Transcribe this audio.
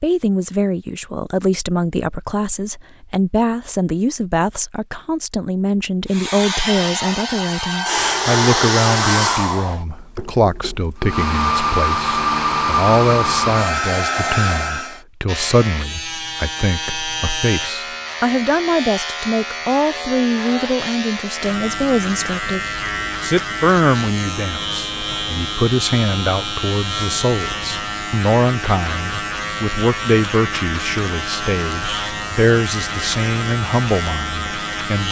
Bathing was very usual, at least among the upper classes, and baths and the use of baths are constantly mentioned in the old tales and other writings. I look around the empty room, the clock still ticking in its place, and all else silent as the tomb, till suddenly, I think, a face. I have done my best to make all three readable and interesting, as well as instructive. Sit firm when you dance. And he put his hand out towards the soles, nor unkind, with workday virtues surely stayed. Theirs is the sane and humble mind, and